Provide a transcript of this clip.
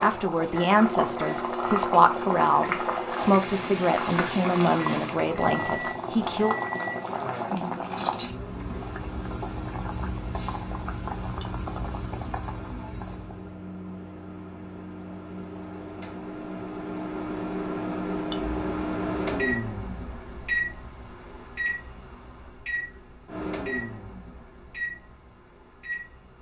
Afterward, the ancestor, his flock corralled, smoked a cigarette and became a mummy in a gray blanket. He killed...